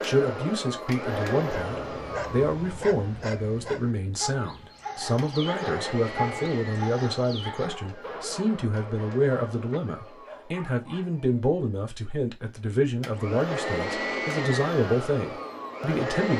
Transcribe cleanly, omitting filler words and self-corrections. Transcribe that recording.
Should abuses creep into one part, they are reformed by those that remain sound. Some of the writers who have come forward on the other side of the question seem to have been aware of the dilemma, and have even been bold enough to hint at the division of the larger states as a desirable thing. The attendant